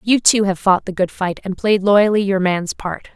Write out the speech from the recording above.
You two have fought the good fight and played loyally your man's part.